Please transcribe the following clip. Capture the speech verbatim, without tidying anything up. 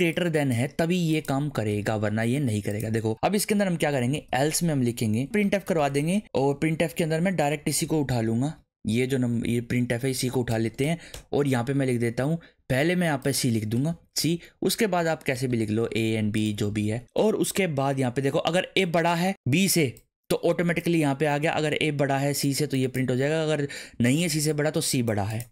Greater than है तभी ये काम करेगा, वरना ये नहीं करेगा। देखो अब इसके अंदर हम क्या करेंगे, एल्स में हम लिखेंगे प्रिंट एफ करवा देंगे और प्रिंट एफ के अंदर मैं डायरेक्ट इसी को उठा लूंगा, ये जो नंबर ये प्रिंट एफ है इसी को उठा लेते हैं और यहाँ पे मैं लिख देता हूँ, पहले मैं यहाँ पे सी लिख दूंगा सी, उसके बाद आप कैसे भी लिख लो ए एंड बी जो भी है, और उसके बाद यहाँ पे देखो अगर ए बड़ा है बी से तो ऑटोमेटिकली यहाँ पे आ गया, अगर ए बड़ा है सी से तो ये प्रिंट हो जाएगा, अगर नहीं है सी से बड़ा तो सी बड़ा है।